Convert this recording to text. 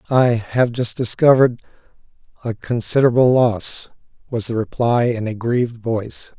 "I have just discovered a considerable loss," was the reply in a grieved voice.